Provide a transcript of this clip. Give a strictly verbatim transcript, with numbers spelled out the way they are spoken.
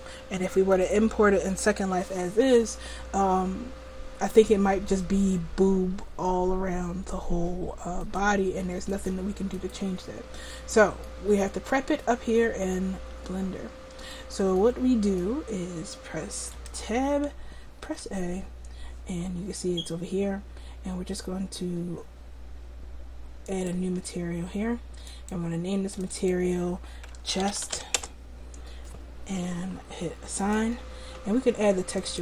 And if we were to import it in Second Life as is, um, I think it might just be boob all around the whole uh, body, and there's nothing that we can do to change that. So we have to prep it up here in Blender. So what we do is press Tab, press A, and you can see it's over here, and we're just going to add a new material here. I'm going to name this material chest and hit assign, and we can add the texture